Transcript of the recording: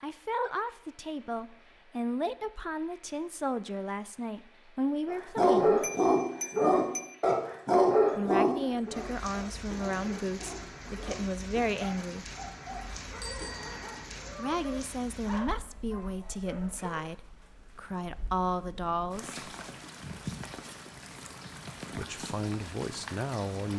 I fell off the table and lit upon the tin soldier last night when we were playing. When Raggedy Ann took her arms from around the boots, the kitten was very angry. Raggedy says there must be a way to get inside, cried all the dolls. Which find voice now on